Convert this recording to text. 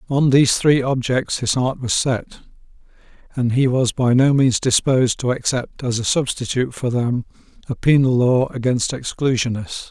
On these three objects his heart was set, and he was by no means disposed to accept as a substitute for them a penal law against exclusionists.